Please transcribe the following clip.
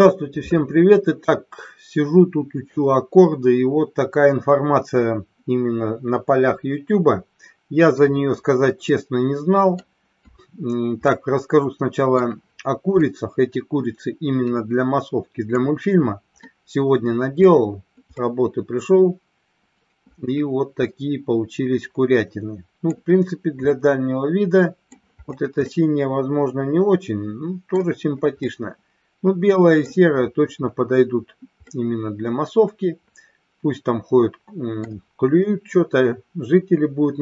Здравствуйте, всем привет. Итак, сижу тут, учу аккорды, и вот такая информация именно на полях YouTube. Я за нее, сказать честно, не знал. Так, расскажу сначала о курицах. Эти курицы именно для массовки, для мультфильма. Сегодня наделал, с работы пришел, и вот такие получились курятины. Ну, в принципе, для дальнего вида, вот эта синяя, возможно, не очень, но тоже симпатичная. Ну, белая и серая точно подойдут именно для массовки. Пусть там ходят, клюют что-то, жители будут